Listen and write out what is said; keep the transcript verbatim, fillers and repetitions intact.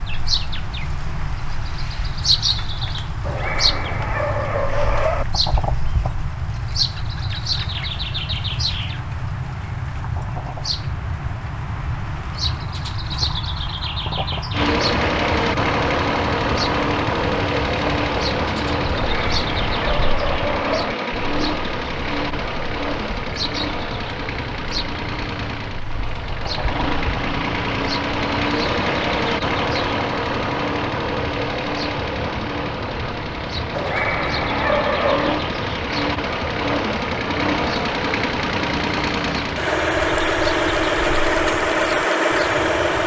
(no speech)